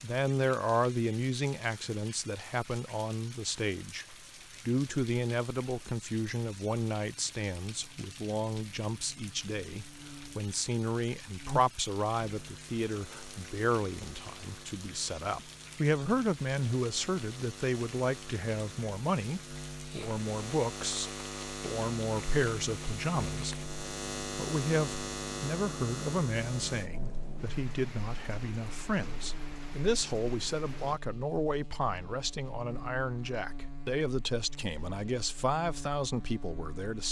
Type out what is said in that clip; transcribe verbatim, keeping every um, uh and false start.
Then there are the amusing accidents that happen on the stage. Due to the inevitable confusion of one-night stands with long jumps each day, when scenery and props arrive at the theater barely in time to be set up. We have heard of men who asserted that they would like to have more money, or more books, or more pairs of pajamas. But we have never heard of a man saying that he did not have enough friends. In this hole, we set a block of Norway pine resting on an iron jack. The day of the test came, and I guess five thousand people were there to